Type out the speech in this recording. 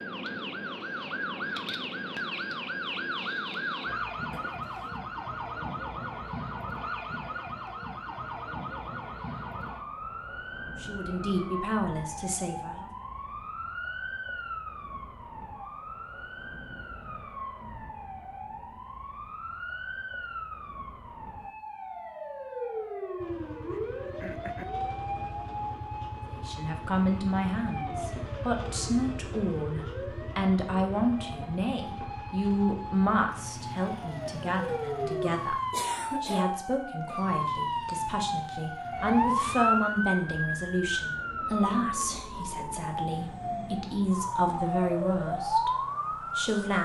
She would indeed be powerless to save her. Have come into my hands, but not all, and I want you, nay, you must help me to gather them together. She had spoken quietly, dispassionately, and with firm, unbending resolution. Alas, he said sadly, it is of the very worst. Chauvelin